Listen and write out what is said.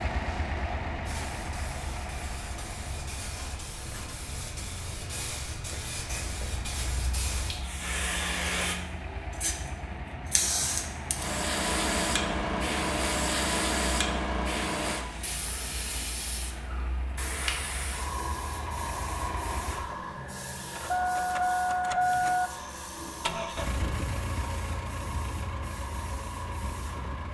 (no speech)